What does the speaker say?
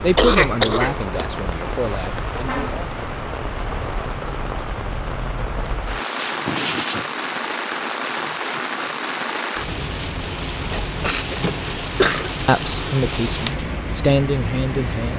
They put him under laughing gas one year, poor lad. Apps in the casement, standing hand in hand.